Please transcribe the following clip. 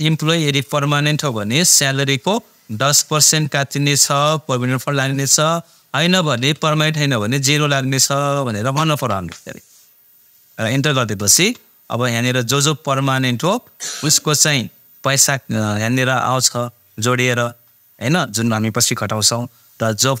Employee यदि permanent हो भने स्यालेरीको 10% काटिनेछ, प्रोभिडेन्ट फन्ड लाग्नेछ, हैन भने पर्मानेन्ट हैन भने 0 लाग्नेछ भनेर भन्न पर्यो हामीले। र इन्टर गरेपछि अब यहाँनिर जो पर्मानेन्ट हो उसको चाहिँ पैसा यहाँनिर आउँछ जोडिएर हैन, जुन हामी पछि घटाउँछौँ, र जो